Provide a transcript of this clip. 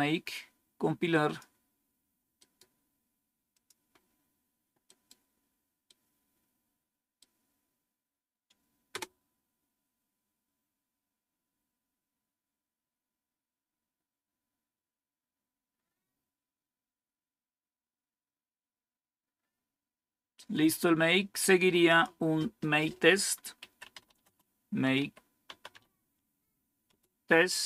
make compiler listo el make, seguiría un make test